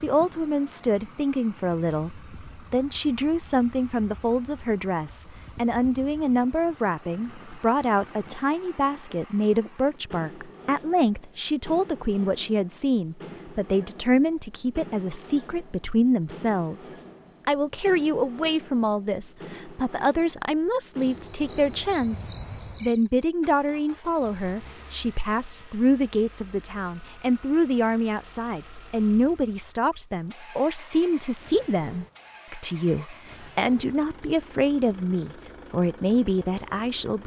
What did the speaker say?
The old woman stood thinking for a little. Then she drew something from the folds of her dress, and undoing a number of wrappings, brought out a tiny basket made of birch bark. At length she told the queen what she had seen, but they determined to keep it as a secret between themselves. "I will carry you away from all this, but the others I must leave to take their chance." Then bidding Dotterine follow her, she passed through the gates of the town, and through the army outside, and nobody stopped them, or seemed to see them. "To you, and do not be afraid of me, for it may be that I shall